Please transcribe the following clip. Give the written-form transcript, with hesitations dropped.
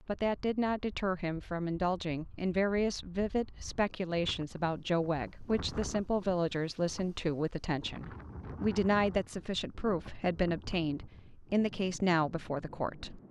but that did not deter him from indulging in various vivid speculations about Joe Wegg, which the simple villagers listened to with attention. We denied that sufficient proof had been obtained in the case now before the court.